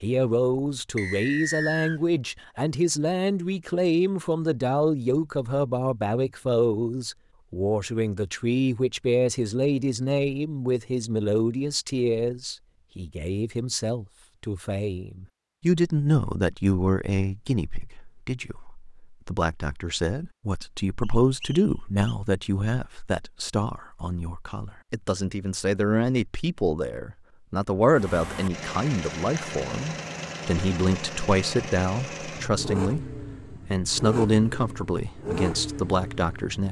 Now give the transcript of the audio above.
He arose to raise a language, and his land reclaim from the dull yoke of her barbaric foes, watering the tree which bears his lady's name with his melodious tears. He gave himself to fame. "You didn't know that you were a guinea pig, did you?" the Black Doctor said. "What do you propose to do now that you have that star on your collar?" "It doesn't even say there are any people there. Not a word about any kind of life form." Then he blinked twice at Dal, trustingly, and snuggled in comfortably against the Black Doctor's neck.